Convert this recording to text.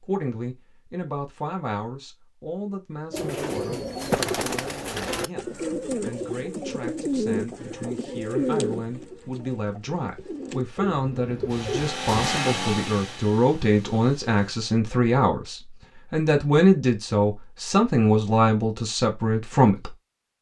Accordingly, in about 5 hours, all that mass of water again, and great tracts of sand between here and Ireland would be left dry. We found that it was just possible for the Earth to rotate on its axis in 3 hours, and that when it did so, something was liable to separate from it.